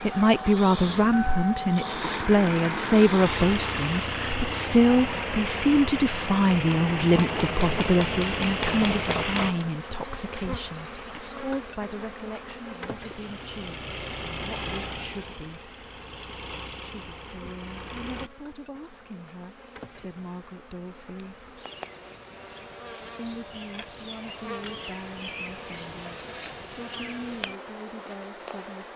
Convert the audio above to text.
It might be rather rampant in its display and savour of boasting, but still they seem to defy the old limits of possibility in a kind of divine intoxication, caused by the recollection of what had been achieved, and what it should be. She was so ill, I never thought of asking her, said Margaret dolefully. In the deep, one of the old barren high fingers, taking me as Lady Bell's sudden